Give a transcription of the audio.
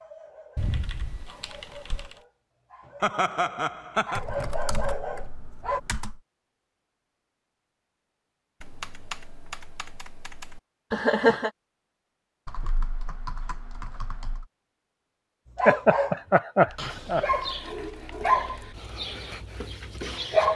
(no speech)